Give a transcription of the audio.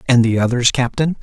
And the others, Captain?